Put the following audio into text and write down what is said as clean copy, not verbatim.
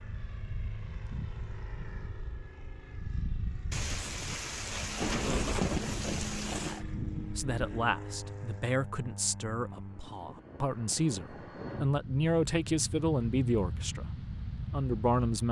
So that at last, the bear couldn't stir a paw. Martin Caesar, and let Nero take his fiddle and be the orchestra. Under Barnum's